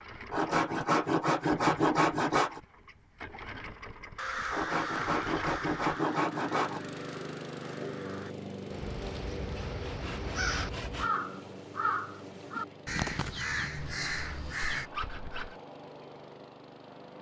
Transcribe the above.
(no speech)